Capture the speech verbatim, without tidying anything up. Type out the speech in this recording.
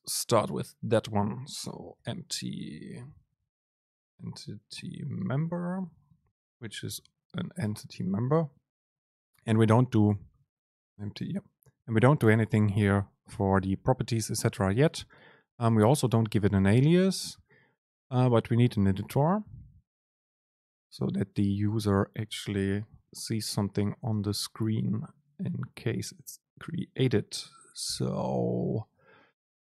start with that one. So empty entity member, which is an entity member. And we don't do empty, yeah. And we don't do anything here for the properties, et cetera yet. Um, we also don't give it an alias, uh, but we need an editor so that the user actually sees something on the screen in case it's created. So